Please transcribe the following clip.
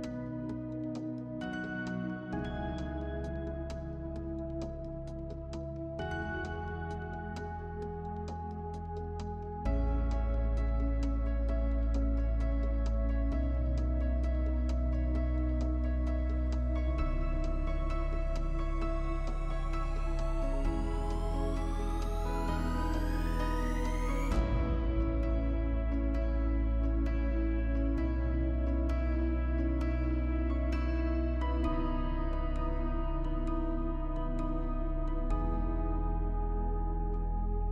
(no speech)